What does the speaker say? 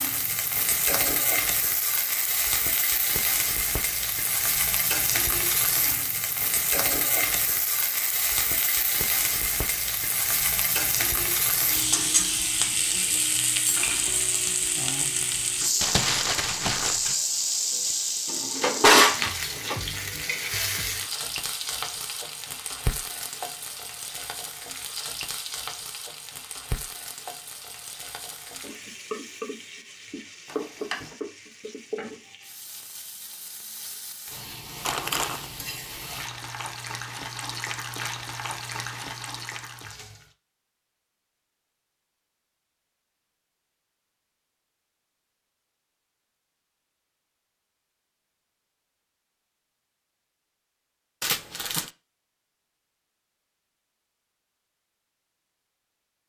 (no speech)